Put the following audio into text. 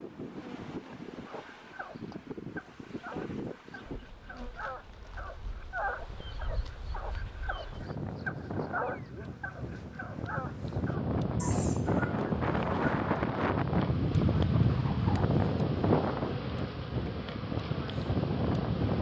(no speech)